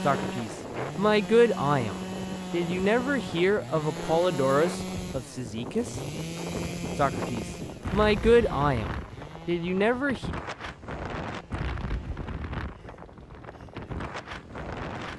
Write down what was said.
Socrates, my good Ion, did you never hear of Apollodorus of Cyzicus? Socrates, my good Ion, did you never hear...